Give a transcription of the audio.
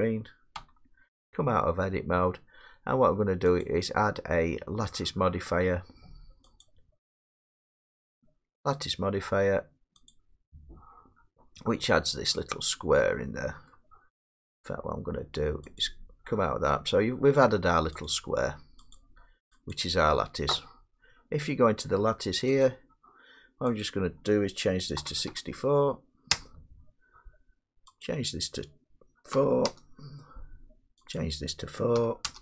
screen, come out of edit mode, and what I'm going to do is add a lattice modifier. Which adds this little square in there. In fact, what I'm going to do is come out of that. So we've added our little square, which is our lattice. If you go into the lattice here, what I'm just going to do is change this to 64, change this to 4, change this to 4,